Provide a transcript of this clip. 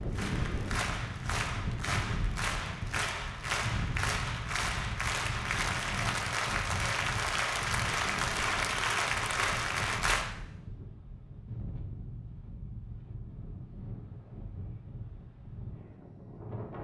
(no speech)